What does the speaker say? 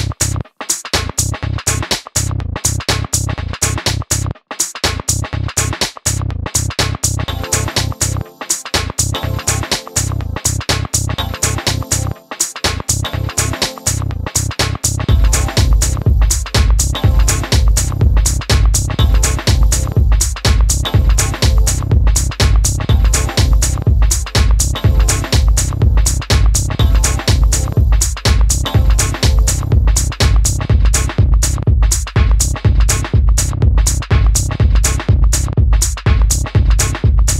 (no speech)